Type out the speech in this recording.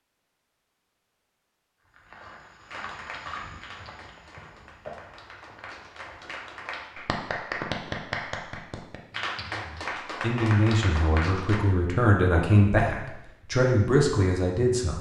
Indignation, however, quickly returned, and I came back, treading briskly as I did so.